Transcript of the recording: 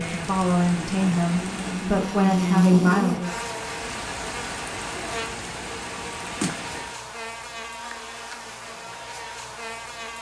follow and detain him, but when having violence.